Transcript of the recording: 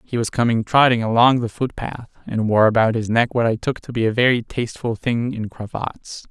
He was coming trotting along the footpath and wore about his neck what I took to be a very tasteful thing in cravats.